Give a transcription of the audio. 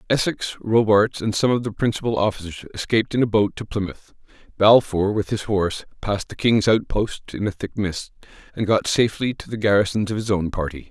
Essex, Robarts, and some of the principal officers escaped in a boat to Plymouth. Balfour, with his horse, passed the king's outpost in a thick mist, and got safely to the garrisons of his own party.